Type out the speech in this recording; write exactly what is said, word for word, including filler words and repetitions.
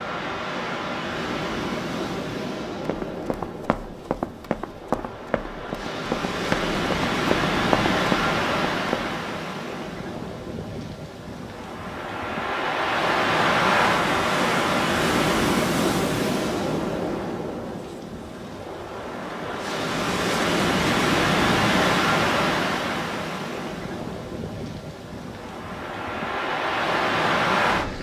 (no speech)